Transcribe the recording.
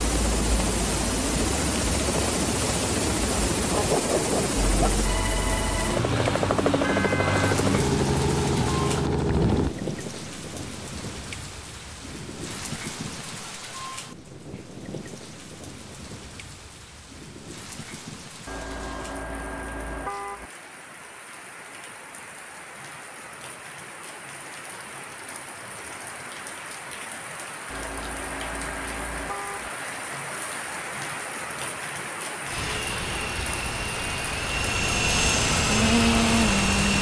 (no speech)